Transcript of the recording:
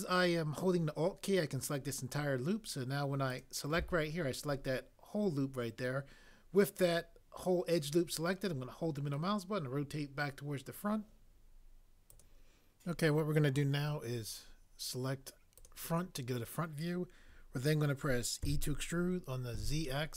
I am holding the Alt key, I can select this entire loop. So now when I select right here, I select that whole loop right there. With that whole edge loop selected, I'm going to hold the middle mouse button and rotate back towards the front. Okay, what we're going to do now is select front to go to front view. We're then going to press E to extrude on the Z axis.